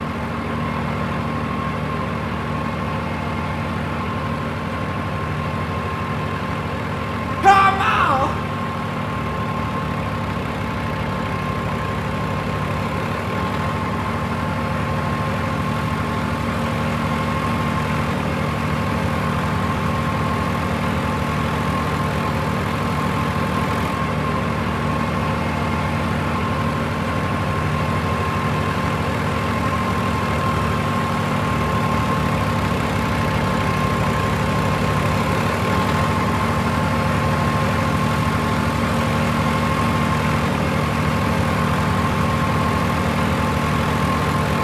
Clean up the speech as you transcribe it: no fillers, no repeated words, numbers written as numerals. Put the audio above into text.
(no speech)